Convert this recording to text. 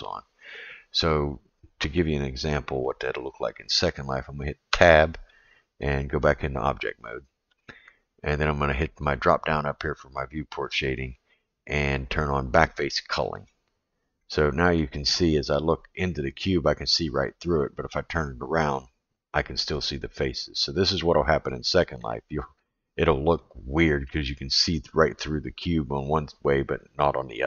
on. So to give you an example what that'll look like in Second Life, I'm going to hit Tab and go back into object mode. And then I'm going to hit my drop down up here for my viewport shading and turn on backface culling. So now you can see as I look into the cube, I can see right through it, but if I turn it around, I can still see the faces. So this is what will happen in Second Life. It'll look weird because you can see right through the cube on one way, but not on the other.